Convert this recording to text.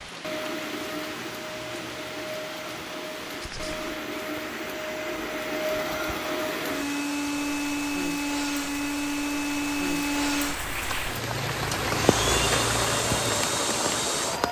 (no speech)